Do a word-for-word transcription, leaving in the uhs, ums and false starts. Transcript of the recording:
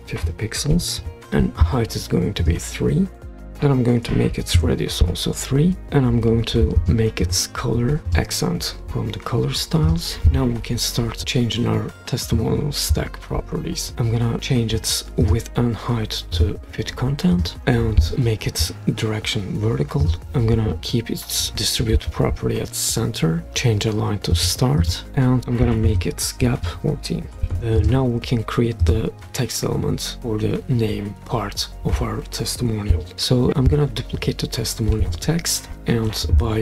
fifty pixels, and height is going to be three, and I'm going to make its radius also three, and I'm going to make its color accent from the color styles. Now we can start changing our testimonial stack properties. I'm gonna change its width and height to fit content and make its direction vertical. I'm gonna keep its distribute property at center, change a line to start, and I'm gonna make its gap fourteen. Uh, now we can create the text element or the name part of our testimonial. So I'm gonna duplicate the testimonial text, and by